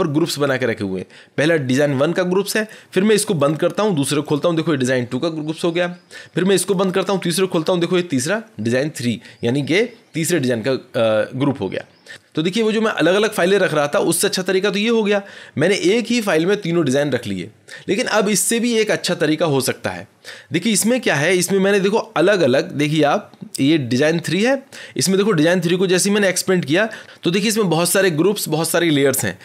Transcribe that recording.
और ग्रुप्स बना के रखे हुए हैं। पहला डिज़ाइन 1 का ग्रुप्स है, फिर मैं इसको बंद करता हूँ, दूसरे खोलता हूँ, देखो ये डिज़ाइन 2 का ग्रुप्स हो गया। फिर मैं इसको बंद करता हूँ, तीसरे खोलता हूँ, देखो ये तीसरा डिज़ाइन 3 यानी कि तीसरे डिज़ाइन का ग्रुप हो गया। तो देखिए वो जो मैं अलग अलग फाइलें रख रहा था उससे अच्छा तरीका तो ये हो गया, मैंने एक ही फाइल में तीनों डिज़ाइन रख लिए। लेकिन अब इससे भी एक अच्छा तरीका हो सकता है। देखिए इसमें क्या है, इसमें मैंने देखो अलग अलग, देखिए आप ये डिज़ाइन 3 है, इसमें देखो डिज़ाइन 3 को जैसे मैंने एक्सपेंड किया तो देखिए इसमें बहुत सारे ग्रुप्स, बहुत सारी लेयर्स हैं।